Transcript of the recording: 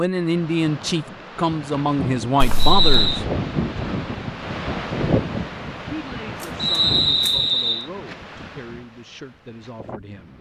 when an Indian chief comes among his white fathers. He lays aside his buffalo robe to carry the shirt that is offered him.